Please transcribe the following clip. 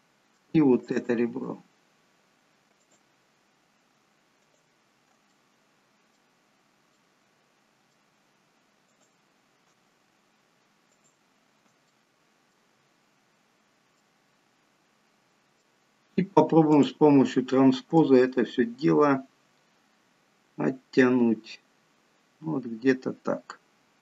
и ребро. И попробуем с помощью транспоза это все дело оттянуть. Вот где-то так.